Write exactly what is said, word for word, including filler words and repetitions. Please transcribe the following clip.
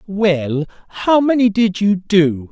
Well, how many did you do?